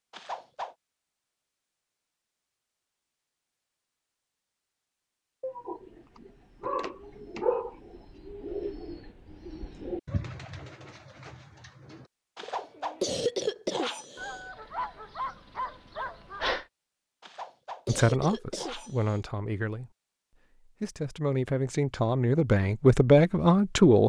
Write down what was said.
At an office, went on Tom eagerly, his testimony of having seen Tom near the bank with a bag of odd tools